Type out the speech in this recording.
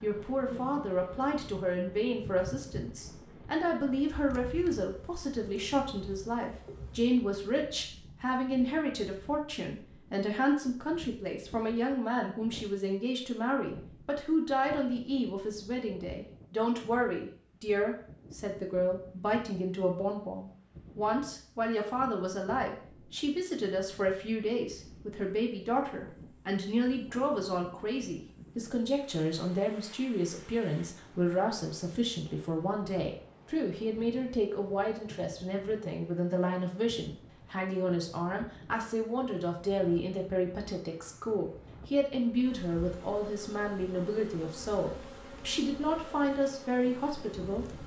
Your poor father applied to her in vain for assistance, and I believe her refusal positively shortened his life. Jane was rich, having inherited a fortune and a handsome country place from a young man whom she was engaged to marry, but who died on the eve of his wedding day. "Don't worry, dear," said the girl, biting into a bonbon. "Once, while your father was alive, she visited us for a few days, with her baby daughter, and nearly drove us all crazy." His conjectures on their mysterious appearance will rouse him sufficiently for one day. True, he had made her take a wide interest in everything within the line of vision, hanging on his arm as they wandered off daily in their peripatetic school. He had imbued her with all his manly nobility of soul. She did not find us very hospitable,